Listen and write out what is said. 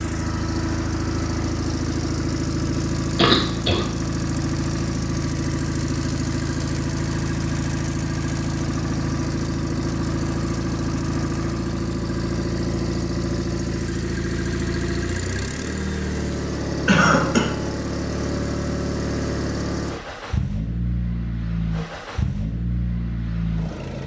(no speech)